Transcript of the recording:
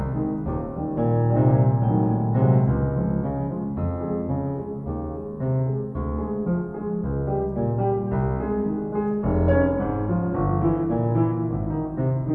(no speech)